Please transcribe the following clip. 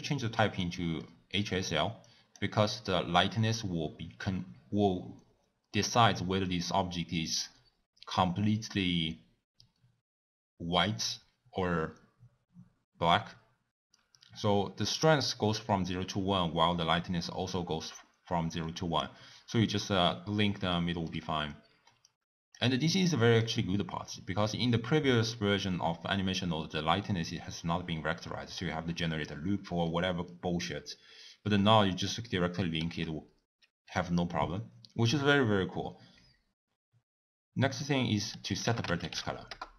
change the typing to HSL because the lightness will decide whether this object is completely white or black. So the strength goes from 0 to 1, while the lightness also goes from 0 to 1. So you just link them, it will be fine. And this is a very actually good part, because in the previous version of Animation Node, the lightness has not been vectorized, so you have to generate a loop or whatever bullshit. But now you just directly link it, will have no problem, which is very, very cool. Next thing is to set the vertex color.